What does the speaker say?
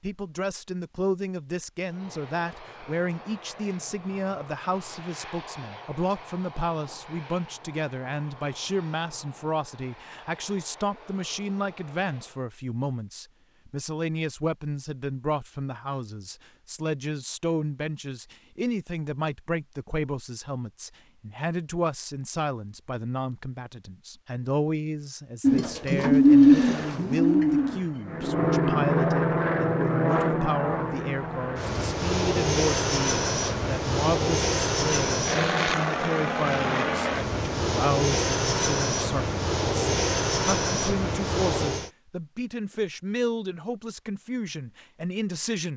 people dressed in the clothing of this gens or that, wearing each the insignia of the house of his spokesman. A block from the palace, we bunched together and, by sheer mass and ferocity, actually stopped the machine-like advance for a few moments. Miscellaneous weapons had been brought from the houses, sledges, stone benches, anything that might break the Quabos' helmets, and handed to us in silence by the non-combatants. And always, as they stared and literally willed the cubes which piloted and were the motive power of the air cars to speed and more speed, that marvelous display of interplanetary fireworks which aroused the consumed serpent. Cut between the two forces, the beaten fish milled in hopeless confusion and indecision.